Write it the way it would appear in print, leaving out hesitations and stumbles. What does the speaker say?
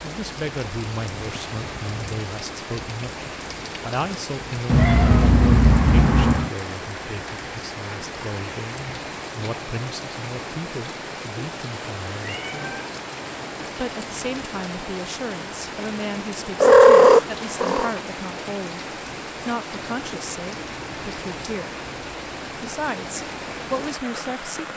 This beggar whom my horse smote one day hast spoken of, and I sought to know what were the occasions wherewith he fated his last voyaging, and what princes and what people should meet him coming in at port. But at the same time with the assurance of a man who speaks the truth, at least in part, if not wholly, not for conscience sake, but through fear. Besides, what was Morcerf's secret?